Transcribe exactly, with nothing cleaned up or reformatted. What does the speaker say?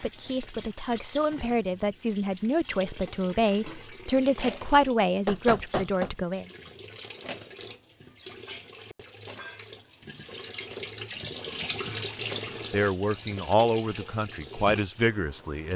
But Keith, with a tug so imperative that Susan had no choice but to obey, turned his head quite away as he groped for the door to go in. They are working all over the country quite as vigorously